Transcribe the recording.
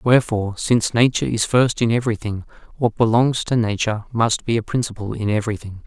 Wherefore, since nature is first in everything, what belongs to nature must be a principle in everything.